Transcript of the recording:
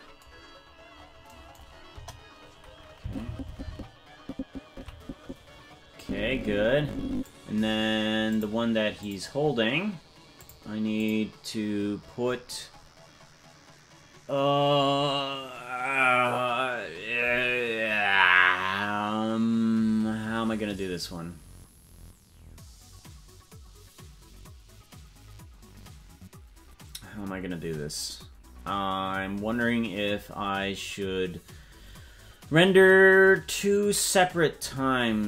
Okay, good. And then the one that he's holding, I need to put... how am I gonna do this one? How am I gonna do this? I'm wondering if I should render 2 separate times.